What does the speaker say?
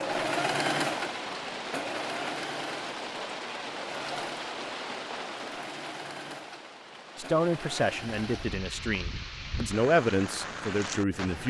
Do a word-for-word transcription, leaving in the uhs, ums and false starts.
Stoner procession and dipped it in a stream. There's no evidence for their truth in the future.